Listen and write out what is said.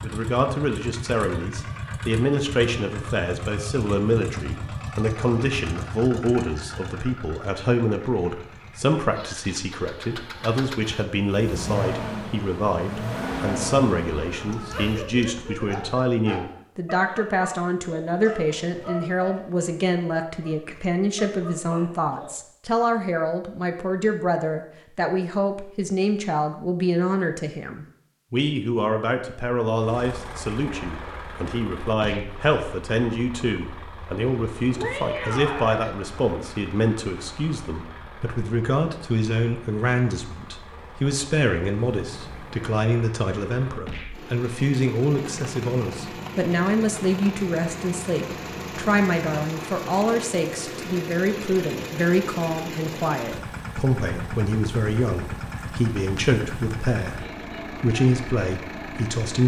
With regard to religious ceremonies, the administration of affairs, both civil and military, and the condition of all orders of the people at home and abroad, some practices he corrected, others which had been laid aside he revived, and some regulations he introduced which were entirely new. The doctor passed on to another patient, and Harold was again left to the companionship of his own thoughts. Tell our Harold, my poor dear brother, that we hope his name child will be an honor to him. We who are about to peril our lives salute you. And he replying, health attend you too. And they all refused to fight, as if by that response he had meant to excuse them. But with regard to his own aggrandizement, he was sparing and modest, declining the title of emperor, and refusing all excessive honours. But now I must leave you to rest and sleep. Try, my darling, for all our sakes, to be very prudent, very calm and quiet. Pompey, when he was very young, he being choked with a pear, which in his play he tossed in